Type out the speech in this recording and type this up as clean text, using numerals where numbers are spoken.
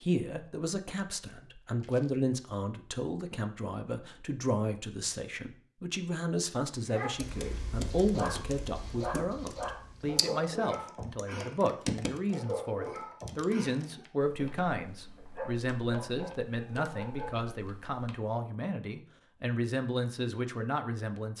Here there was a cab stand, and Gwendolyn's aunt told the cab driver to drive to the station, but she ran as fast as ever she could and almost kept up with her aunt. Leave it myself until I read a book and the reasons for it. The reasons were of two kinds: resemblances that meant nothing because they were common to all humanity, and resemblances which were not resemblances